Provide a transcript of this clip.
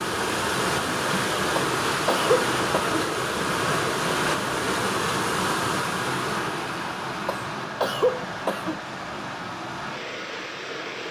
(no speech)